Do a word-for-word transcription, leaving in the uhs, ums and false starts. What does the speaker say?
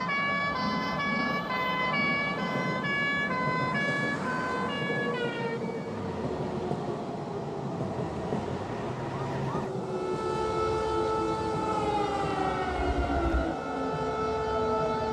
(no speech)